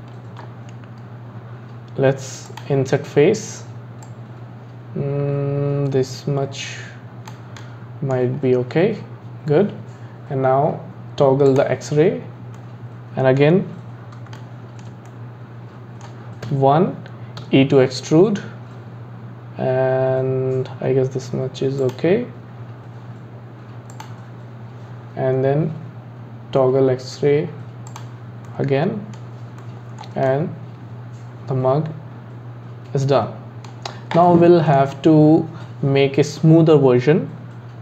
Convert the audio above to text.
Let's insert face. This much might be okay. Good. And now toggle the X-ray, and again 1, E to extrude, and I guess this much is okay, and then toggle X-ray again, and the mug is done. Now we'll have to make a smoother version.